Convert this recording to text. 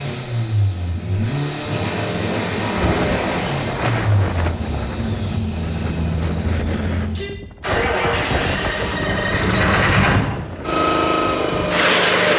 (no speech)